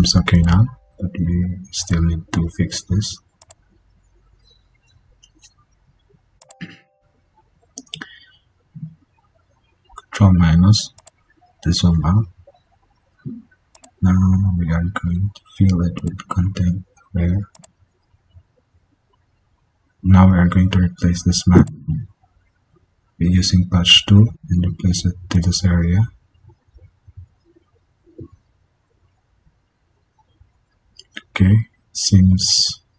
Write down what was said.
It's okay now, but we still need to fix this. Control minus the zoom out. Now we are going to fill it with content layer. Now we are going to replace this map. We're using patch tool and replace it to this area. Okay, seems